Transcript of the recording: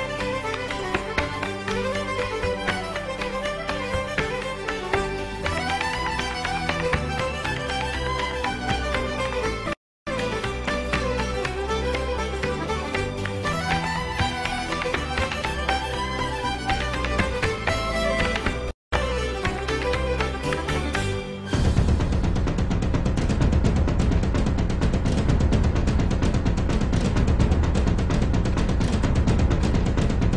(no speech)